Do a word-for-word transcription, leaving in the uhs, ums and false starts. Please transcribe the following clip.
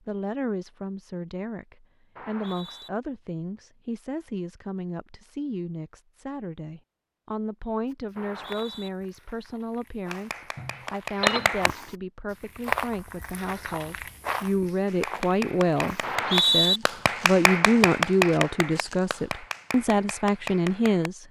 The letter is from Sir Derek, and amongst other things, he says he is coming up to see you next Saturday. On the point of Nurse Rosemary's personal appearance, I found it best to be perfectly frank with the household. You read it quite well, he said, but you do not do well to discuss it. In satisfaction in his,